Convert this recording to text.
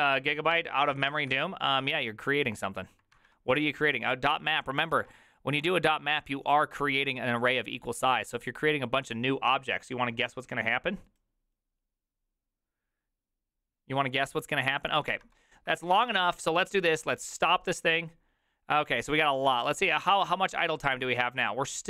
gigabyte out of memory Doom, yeah, you're creating something. What are you creating? A dot map. Remember, when you do a dot map, you are creating an array of equal size. So if you're creating a bunch of new objects, you want to guess what's going to happen? You want to guess what's going to happen? Okay, that's long enough. So let's do this. Let's stop this thing. Okay, so we got a lot. Let's see how much idle time do we have now? We're still